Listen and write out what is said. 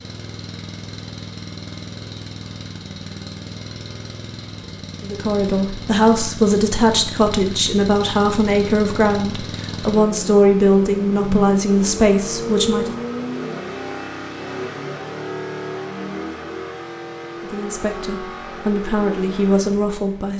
In the corridor, the house was a detached cottage in about half an acre of ground, a one-story building monopolizing the space which might have... The inspector, and apparently he was unruffled by